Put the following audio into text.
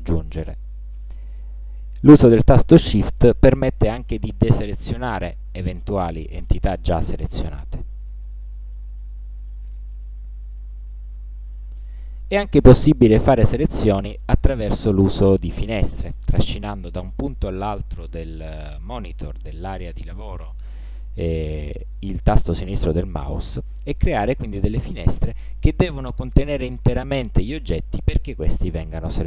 aggiungere. L'uso del tasto Shift permette anche di deselezionare eventuali entità già selezionate. È anche possibile fare selezioni attraverso l'uso di finestre, trascinando da un punto all'altro del monitor, dell'area di lavoro, il tasto sinistro del mouse e creare quindi delle finestre che devono contenere interamente gli oggetti perché questi vengano selezionati.